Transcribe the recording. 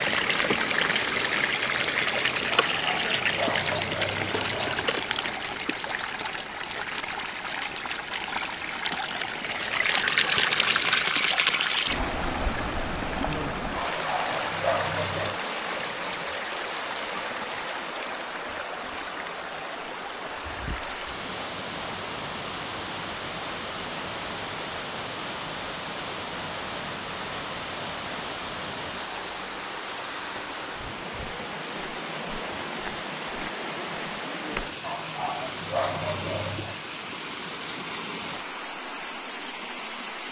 (no speech)